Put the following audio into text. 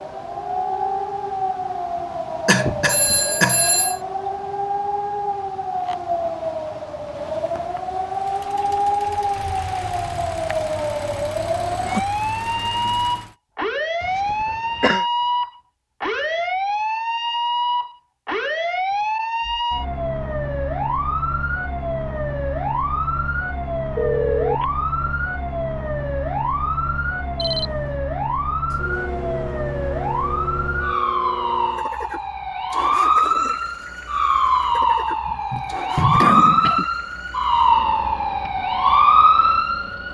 (no speech)